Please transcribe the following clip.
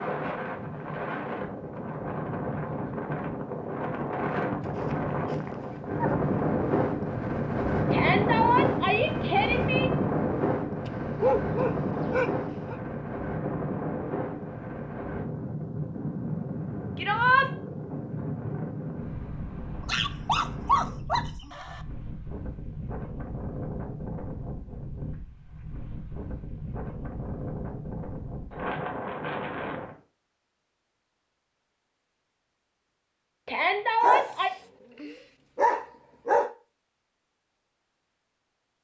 10,000? Are you kidding me? Get off! $10?